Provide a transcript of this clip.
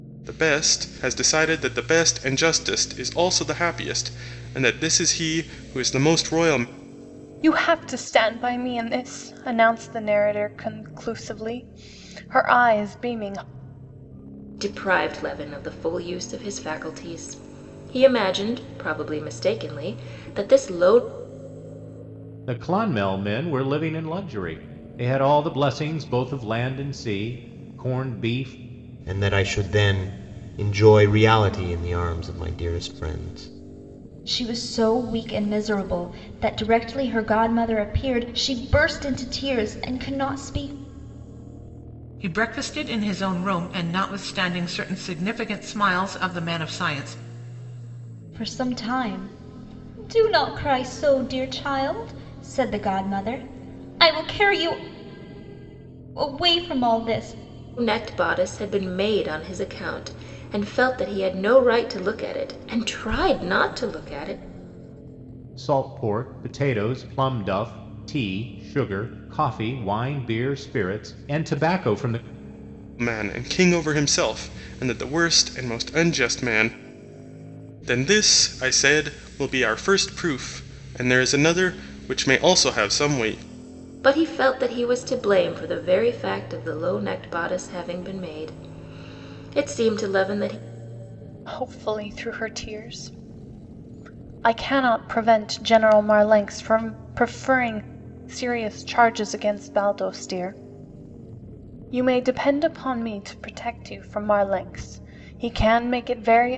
The best has decided that the best and justest is also the happiest, and that this is he who is the most royal. You have to stand by me in this, announced the narrator conclusively, her eyes beaming. Deprived Levin of the full use of his faculties. He imagined, probably mistakenly, that this The Clonmel men were living in luxury. They had all the blessings both of land and sea, corned beef. And that I should then enjoy reality in the arms of my dearest friends. She was so weak and miserable that directly her godmother appeared, she burst into tears and could not speak. He breakfasted in his own room, and notwithstanding certain significant smiles of the man of science, for some time. Do not cry so, dear child, said the godmother. I will carry you away from all this. Necked bodice had been made on his account, and felt that he had no right to look at it, and tried not to look at it. Salt pork, potatoes, plum duff, tea, sugar, coffee, wine, beer, spirits, and tobacco from the man and king over himself, and that the worst and most unjust man. Then this, I said, will be our first proof, and there is another which may also have some weight. But he felt that he was to blame for the very fact of the low-necked bodice having been made. It seemed to Levin that he... Hopefully through her tears. I cannot prevent General Marlanx from preferring serious charges against Baldos, dear. You may depend upon me to protect you from Marlanx. He can make it very